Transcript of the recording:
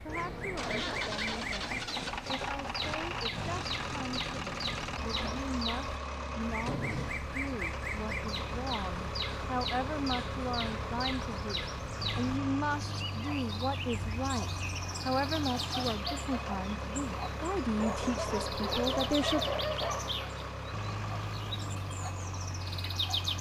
Perhaps you will understand me better if I say it just comes to this, that you must not do what is wrong, however much you are inclined to do, and you must do what is right, however much you are disinclined to do. Why do you teach this people that there should